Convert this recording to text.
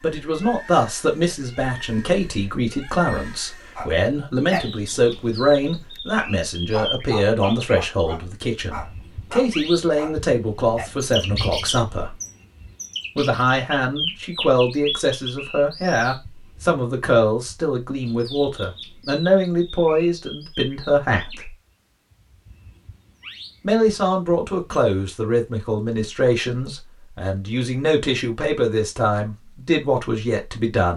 But it was not thus that Mrs. Batch and Katy greeted Clarence, when, lamentably soaked with rain, that messenger appeared on the threshold of the kitchen. Katy was laying the tablecloth for 7 o'clock supper. With a high hand she quelled the excesses of her hair, some of the curls still agleam with water, and knowingly poised and pinned her hat. Melisande brought to a close the rhythmical ministrations, and, using no tissue paper this time, did what was yet to be done